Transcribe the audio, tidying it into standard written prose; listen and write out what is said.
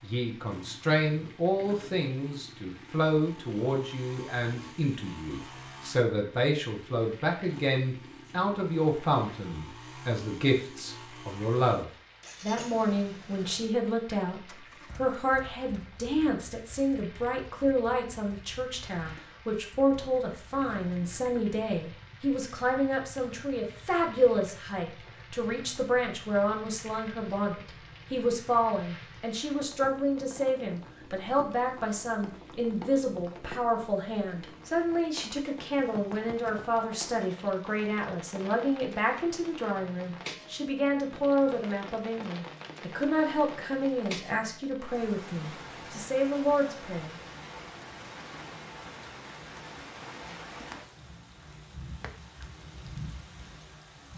Ye constrain all things to flow towards you and into you, so that they shall flow back again out of your fountain as the gifts of your love. That morning, when she had looked out, her heart had danced at seeing the bright clear lights on the church tower, which foretold a fine and sunny day. He was climbing up some tree of fabulous height to reach the branch whereon was slung her bonnet. He was falling, and she was struggling to save him, but held back by some invisible, powerful hand. Suddenly she took a candle and went into her father's study for a great atlas, and lugging it back into the drawing room, she began to pore over the map of England. "I could not help coming in to ask you to pray with me, to say the Lord's Prayer."